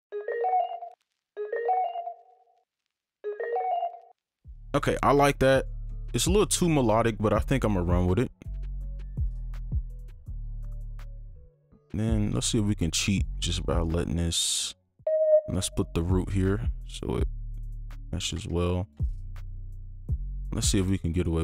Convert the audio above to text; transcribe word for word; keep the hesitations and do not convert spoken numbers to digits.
Okay, I like that. It's a little too melodic, but I think I'm gonna run with it. Then let's see if we can cheat just by letting this. Let's put the root here so it meshes well. Let's see if we can get away